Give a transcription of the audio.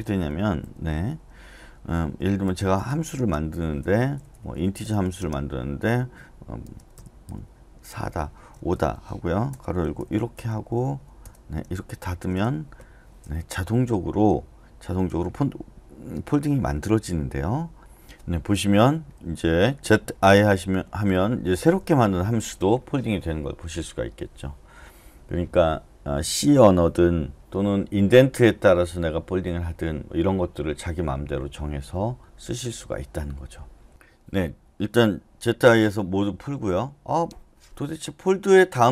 되냐면, 네, 예를 들면 제가 함수를 만드는데, 뭐 인티저 함수를 만드는데 4다, 5다 하고요. 가로 열고 이렇게 하고, 네, 이렇게 닫으면, 네, 자동적으로 폴딩이 만들어지는데요. 네, 보시면 이제 ZI 하면 이제 새롭게 만든 함수도 폴딩이 되는 걸 보실 수가 있겠죠. 그러니까 C 언어든 또는 인덴트에 따라서 내가 폴딩을 하든 이런 것들을 자기 마음대로 정해서 쓰실 수가 있다는 거죠. 네, 일단 ZI에서 모두 풀고요. 도대체 폴드의 다음